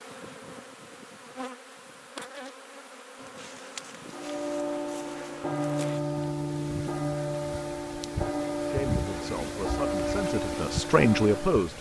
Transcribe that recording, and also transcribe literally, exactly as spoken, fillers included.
Game with itself, a sudden sensitiveness strangely opposed